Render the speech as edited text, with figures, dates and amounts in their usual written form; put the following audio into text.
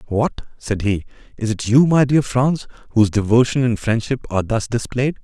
"What?" said he. "Is it you, my dear Franz, whose devotion and friendship are thus displayed?"